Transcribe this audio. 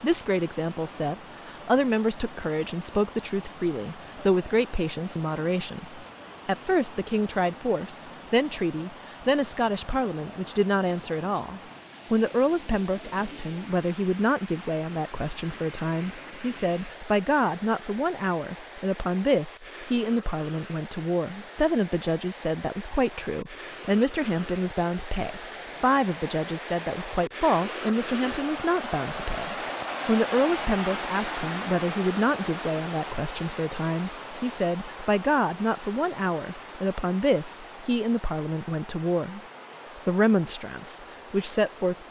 This great example set, other members took courage and spoke the truth freely, though with great patience and moderation. At first the king tried force, then treaty, then a Scottish parliament which did not answer at all. When the Earl of Pembroke asked him whether he would not give way on that question for a time, he said, "By God, not for 1 hour," and upon this he and the Parliament went to war. 7 of the judges said that was quite true, and Mr. Hampden was bound to pay. 5 of the judges said that was quite false, and Mr. Hampden was not bound to pay. When the Earl of Pembroke asked him whether he would not give way on that question for a time, he said, "By God, not for 1 hour," and upon this he and the Parliament went to war. The Remonstrance, which set forth